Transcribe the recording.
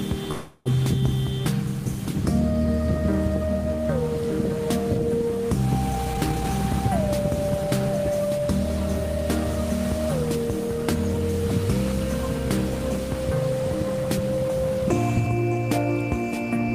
(no speech)